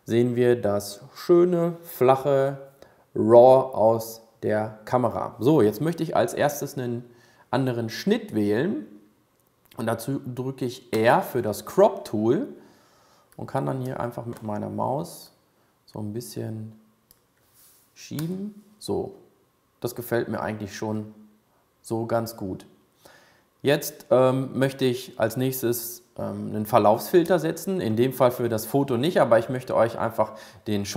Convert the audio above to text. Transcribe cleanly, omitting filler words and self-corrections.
sehen wir das schöne, flache RAW aus der Kamera. So, jetzt möchte ich als erstes einen anderen Schnitt wählen und dazu drücke ich R für das Crop Tool und kann dann hier einfach mit meiner Maus so ein bisschen schieben. So, das gefällt mir eigentlich schon so ganz gut. Jetzt möchte ich als nächstes einen Verlaufsfilter setzen, in dem Fall für das Foto nicht, aber ich möchte euch einfach den